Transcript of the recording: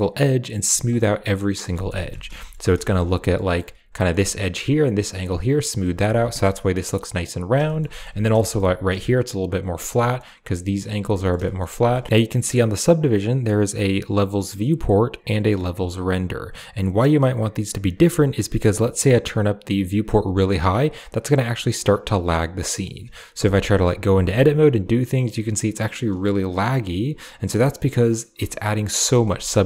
edge and smooth out every single edge. So it's going to look at like kind of this edge here and this angle here, smooth that out. So that's why this looks nice and round. And then also like right here, it's a little bit more flat because these angles are a bit more flat. Now you can see on the subdivision, there is a levels viewport and a levels render. And why you might want these to be different is because let's say I turn up the viewport really high, that's going to actually start to lag the scene. So if I try to like go into edit mode and do things, you can see it's actually really laggy. And so that's because it's adding so much subdivision